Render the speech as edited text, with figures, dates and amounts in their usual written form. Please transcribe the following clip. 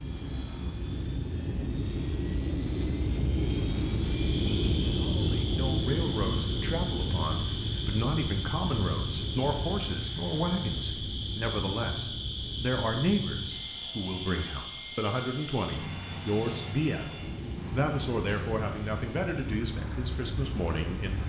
Not only no railroads to travel upon, but not even common roads, nor horses, nor wagons. Nevertheless, there are neighbors who will bring help. At 120, yours, VF. Vavasor, therefore, having nothing better to do, spent his Christmas morning in